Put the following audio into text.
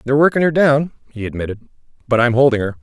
They're working her down, he admitted, but I'm holding her.